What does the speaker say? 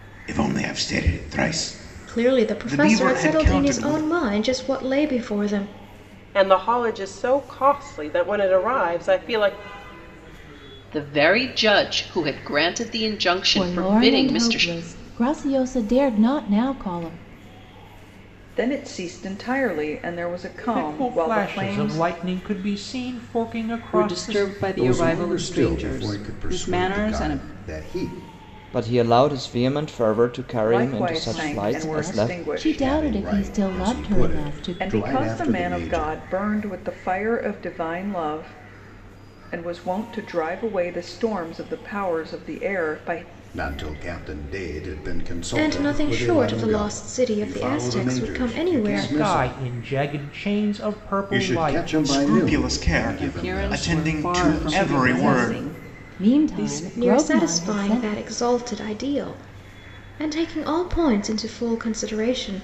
If only I've stated it thrice. Clearly the professor had settled in his own mind just what lay before them. And the haulage is so costly that when it arrives, I feel like... The very judge who had granted the injunction forbidding Mr. Graciosa dared not now call him. Then it ceased entirely, and there was a calm, while the flashes of lightning could be seen forking across. Were disturbed by the arrival of strangers, whose manners and But he allowed his vehement fervor to carry him into such flights as left. She doubted if he still loved her enough to. And because the man of God burned with the fire of divine love, and was wont to drive away the storms of the powers of the air by... Not until Captain Dade had been consulted. And nothing short of the lost city of the Aztecs would come anywhere. Sky in jagged chains of purple light. Scrupulous care, attending to every word. Meantime, near satisfying that exalted ideal, and taking all points into full consideration,